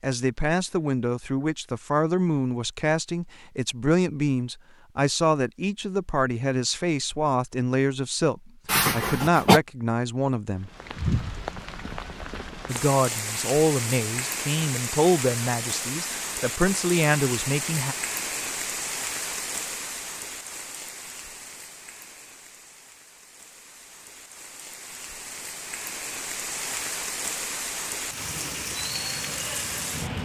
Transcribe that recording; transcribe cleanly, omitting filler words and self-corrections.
As they passed the window through which the farther moon was casting its brilliant beams, I saw that each of the party had his face swathed in layers of silk. I could not recognize one of them. The guardians, all amazed, came and told their majesties that Prince Leander was making